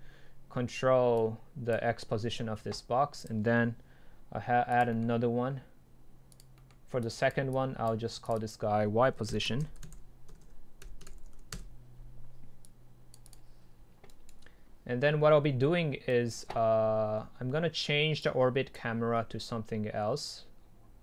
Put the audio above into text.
control the X position of this box, and then I'll add another one. For the second one, I'll just call this guy Y position. And then what I'll be doing is I'm gonna change the orbit camera to something else.